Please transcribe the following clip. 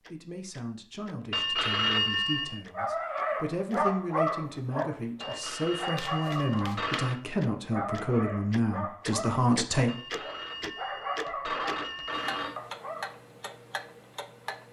It may sound childish to tell you all these details, but everything relating to Marguerite is so fresh in my memory that I cannot help recalling them now. Does the heart take...